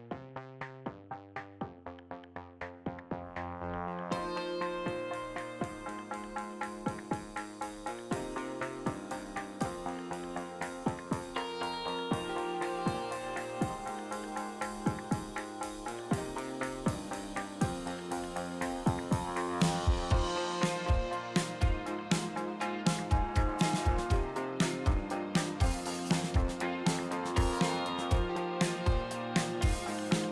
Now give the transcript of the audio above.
(no speech)